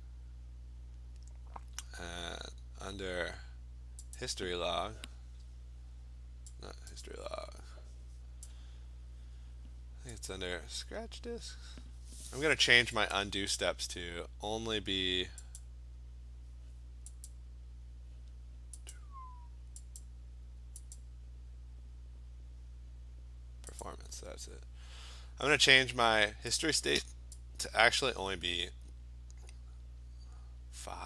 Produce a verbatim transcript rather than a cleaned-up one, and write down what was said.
uh, under history log, not history log, I think it's under scratch disks. I'm going to change my undo steps to only be performance. That's it. I'm going to change my history state to actually only be